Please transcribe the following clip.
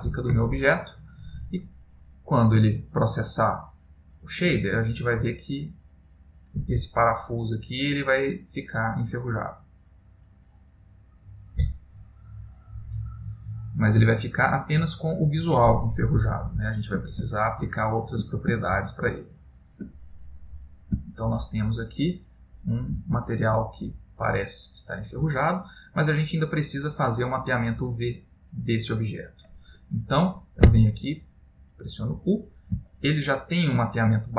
do meu objeto, e quando ele processar o shader, a gente vai ver que esse parafuso aqui ele vai ficar enferrujado. Mas ele vai ficar apenas com o visual enferrujado, né? A gente vai precisar aplicar outras propriedades para ele. Então nós temos aqui um material que parece estar enferrujado, mas a gente ainda precisa fazer o mapeamento UV desse objeto. Então eu venho aqui, pressiono Q, ele já tem um mapeamento